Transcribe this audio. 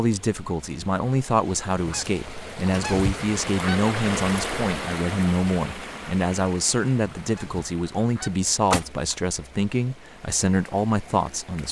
these difficulties, my only thought was how to escape, and as Boethius gave me no hints on this point, I read him no more, and as I was certain that the difficulty was only to be solved by stress of thinking, I centered all my thoughts on this